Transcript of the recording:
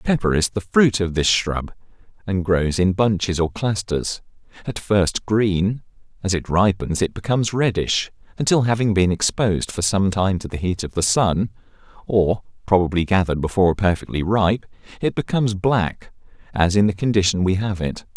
Pepper is the fruit of this shrub and grows in bunches or clusters. At first green, as it ripens it becomes reddish until having been exposed for some time to the heat of the sun, or probably gathered before perfectly ripe, it becomes black, as in the condition we have it.